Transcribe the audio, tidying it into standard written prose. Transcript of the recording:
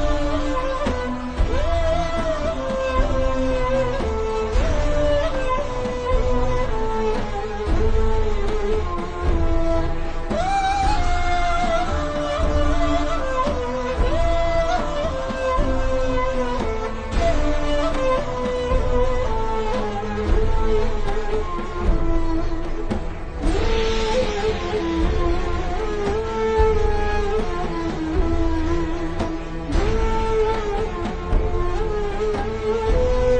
(no speech)